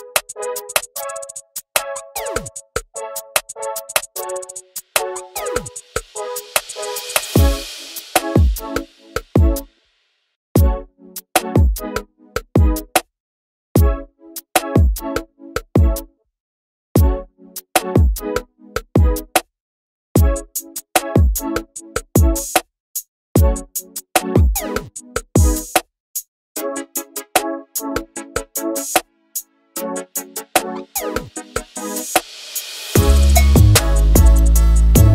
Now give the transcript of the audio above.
(no speech)